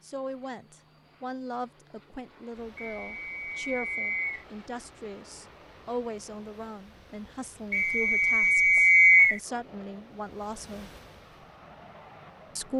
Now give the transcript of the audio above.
So we went. One loved a quaint little girl, cheerful, industrious, always on the run and hustling through her tasks, and suddenly one lost her. School